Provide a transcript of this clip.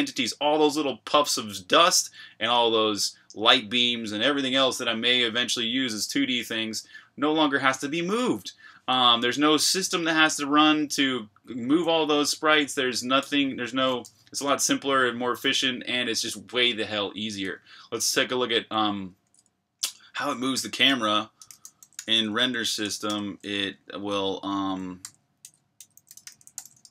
entities, all those little puffs of dust and all those light beams and everything else that I may eventually use as 2D things no longer has to be moved. There's no system that has to run to move all those sprites. There's nothing, it's a lot simpler and more efficient, and it's just way the hell easier. Let's take a look at how it moves the camera in Render System. It will